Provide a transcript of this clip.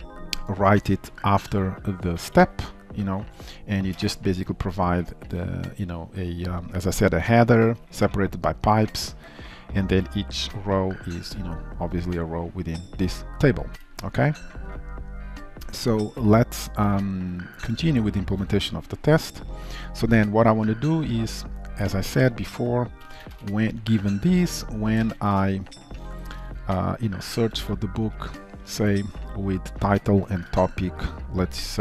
write it after the step, you know, and you just basically provide the, you know, as I said, a header separated by pipes, and then each row is, you know, obviously a row within this table. Okay, so let's continue with the implementation of the test. So then what I want to do is, as I said before, when given this, when I you know, search for the book, say with title and topic, let's